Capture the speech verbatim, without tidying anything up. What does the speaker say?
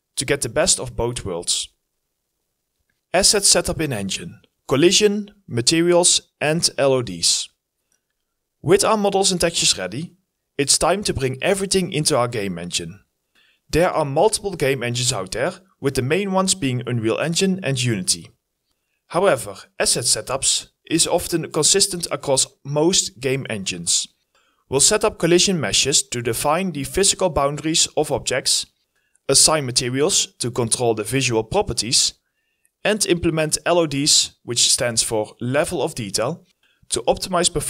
to get the best of both worlds. Asset setup in engine, collision, materials and L O Ds. With our models and textures ready, it's time to bring everything into our game engine. There are multiple game engines out there, with the main ones being Unreal Engine and Unity. However, asset setups is often consistent across most game engines. We'll set up collision meshes to define the physical boundaries of objects, assign materials to control the visual properties, and implement L O Ds, which stands for level of detail, to optimize performance